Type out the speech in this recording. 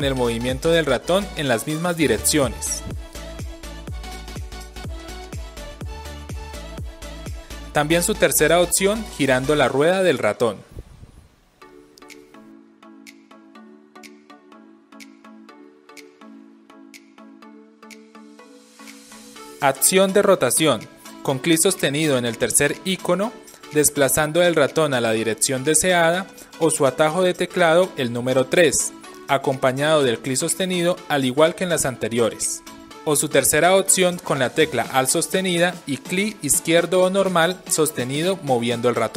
el movimiento del ratón en las mismas direcciones. También su tercera opción, girando la rueda del ratón. Acción de rotación. Con clic sostenido en el tercer icono, desplazando el ratón a la dirección deseada, o su atajo de teclado, el número 3, acompañado del clic sostenido al igual que en las anteriores. O su tercera opción con la tecla Alt sostenida y clic izquierdo o normal sostenido moviendo el ratón.